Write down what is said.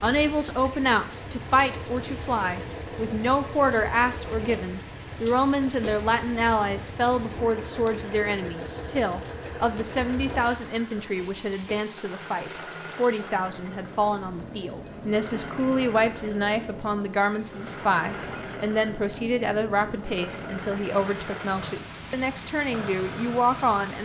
Unable to open out, to fight, or to fly, with no quarter asked or given, the Romans and their Latin allies fell before the swords of their enemies, till, of the 70,000 infantry which had advanced to the fight, 40,000 had fallen on the field. Nessus coolly wiped his knife upon the garments of the spy, and then proceeded at a rapid pace until he overtook Malchus. The next turning you walk on, and